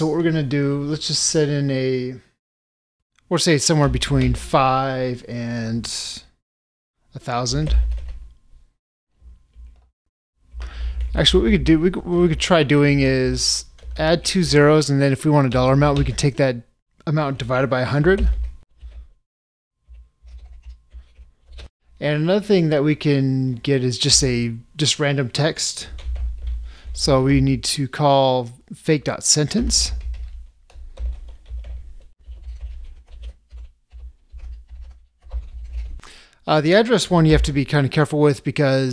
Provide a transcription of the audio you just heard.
So what we're going to do, let's just set in we'll say somewhere between 5 and 1,000. Actually, what we could do, what we could try doing is add 2 zeros, and then if we want a dollar amount, we can take that amount divided by 100. And another thing that we can get is just random text. So we need to call fake.sentence. The address one you have to be kind of careful with because